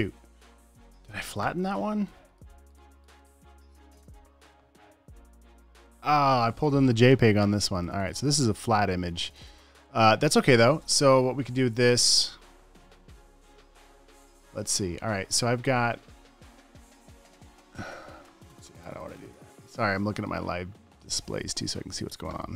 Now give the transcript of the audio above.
Did I flatten that one? Ah, I pulled in the JPEG on this one. All right, so this is a flat image. That's okay though. So what we can do with this, let's see. All right, so I've got, let's see, how do I want to do that? Sorry, I'm looking at my live displays too so I can see what's going on.